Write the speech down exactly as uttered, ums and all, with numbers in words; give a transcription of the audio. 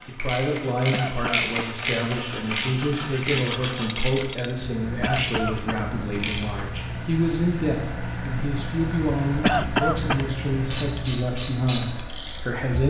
A private line department was established and the business taken over from Pope, Edison, and Ashley was rapidly enlarged. He was in debt, and his few belongings, books and instruments had to be left behind. Her hesitation